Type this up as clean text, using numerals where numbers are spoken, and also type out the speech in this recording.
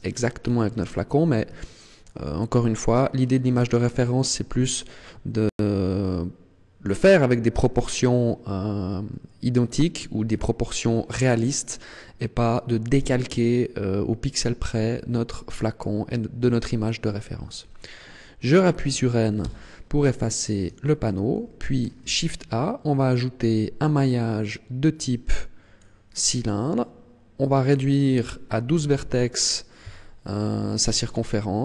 exactement avec notre flacon, mais encore une fois, l'idée de l'image de référence, c'est plus de le faire avec des proportions identiques ou des proportions réalistes et pas de décalquer au pixel près notre flacon et de notre image de référence. Je rappuie sur N pour effacer le panneau, puis Shift A, on va ajouter un maillage de type cylindre, on va réduire à 12 vertex sa circonférence.